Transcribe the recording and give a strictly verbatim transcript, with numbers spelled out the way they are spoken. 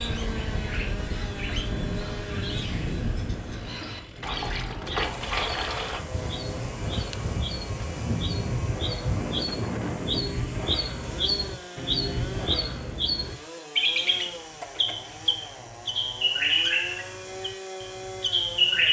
(no speech)